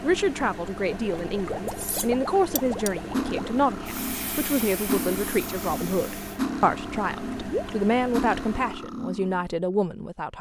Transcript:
Richard travelled a great deal in England, and in the course of his journey he came to Nottingham, which was near the woodland retreat of Robin Hood. Art triumphed. To the man without compassion was united a woman without heart.